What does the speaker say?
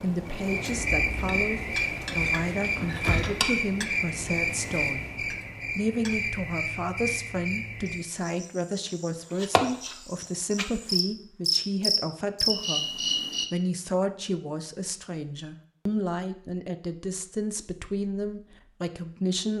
In the pages that followed, the writer confided to him her sad story, leaving it to her father's friend to decide whether she was worthy of the sympathy which he had offered to her when he thought she was a stranger. Light, and at the distance between them, recognition